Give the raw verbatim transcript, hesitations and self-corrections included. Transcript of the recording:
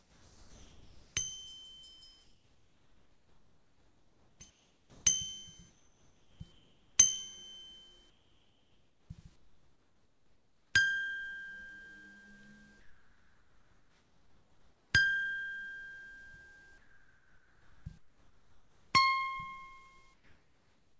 (no speech)